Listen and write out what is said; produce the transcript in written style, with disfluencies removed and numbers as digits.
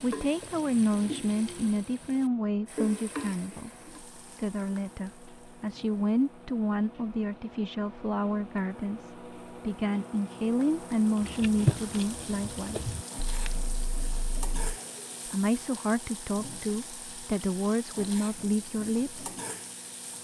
We take our nourishment in a different way from you cannibals, said Arletta, as she went to one of the artificial flower gardens, began inhaling and motioned me to do likewise. Am I so hard to talk to that the words will not leave your lips?